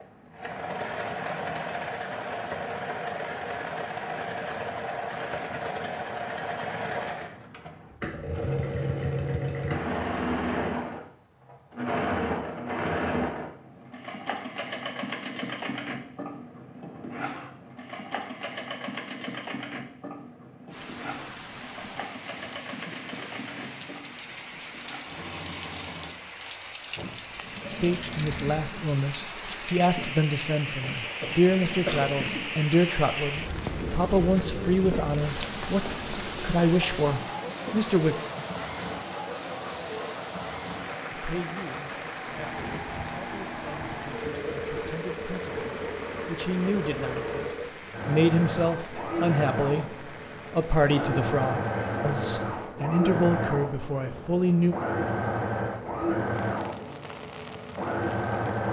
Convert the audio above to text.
In this last illness, he asked them to send for me. Dear Mr. Traddles, and dear Trotwood, Papa once free with honor, what could I wish for? Mr. Wickford, pray you that with several sons produced a pretended principle, which he knew did not exist, made himself, unhappily, a party to the fraud. As an interval occurred before I fully knew